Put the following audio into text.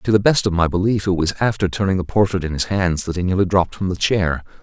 To the best of my belief, it was after turning the portrait in his hands that he nearly dropped from the chair.